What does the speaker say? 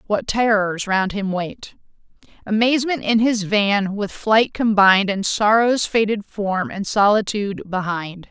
what terrors round him wait. Amazement in his van with flight combined, and sorrow's faded form and solitude behind.